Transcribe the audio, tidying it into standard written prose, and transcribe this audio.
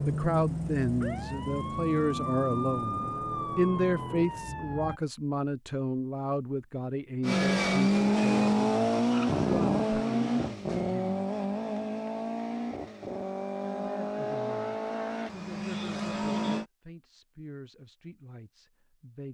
The crowd thins, the players are alone. In their faith's raucous monotone, loud with gaudy angels. Faint spears of streetlights, vague